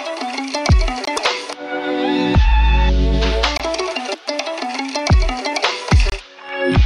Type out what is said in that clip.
(no speech)